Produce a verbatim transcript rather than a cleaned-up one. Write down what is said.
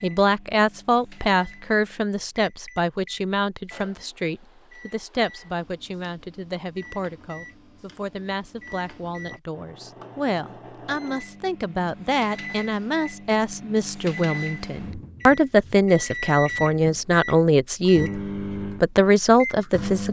A black asphalt path curved from the steps by which you mounted from the street to the steps by which you mounted to the heavy portico before the massive black walnut doors. "Well, I must think about that, and I must ask Mr. Wilmington." Part of the thinness of California is not only its youth, but the result of the physical